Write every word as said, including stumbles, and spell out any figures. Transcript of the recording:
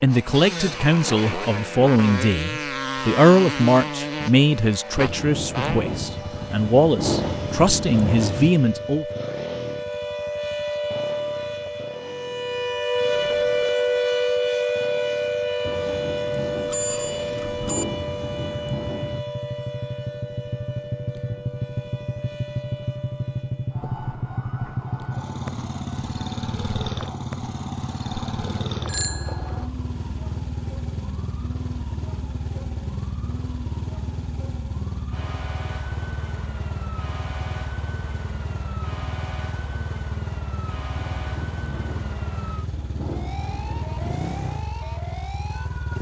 In the collected council of the following day, the Earl of March made his treacherous request, and Wallace, trusting his vehement oath,